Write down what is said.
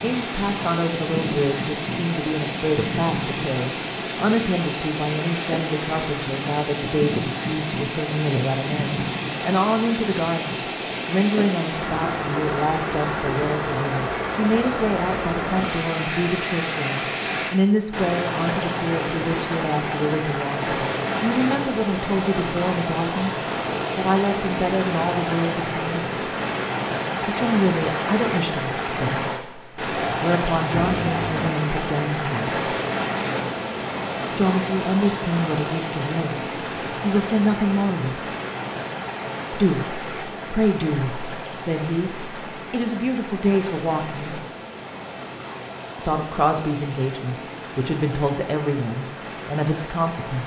James passed on over the little bridge, which seemed to be in a state of fast repair, unattended to by any friendly carpenter now that the days of its use were so nearly at an end, and on into the garden. Lingering on the spot where he had last sent for Will to him, he made his way out by the front door and through the churchyard, and in this way onto the field through which he had asked Lily to walk. You remember what I told you before in the garden? That I loved him better than all the world besides? But John, really, I don't wish to look today. Whereupon John came to him and put down his hand. John, if you understand what it is to him, you will say nothing more of it. Do, pray do, said he. It is a beautiful day for walking. Thought of Crosby's engagement, which had been told to everyone, and of its consequence.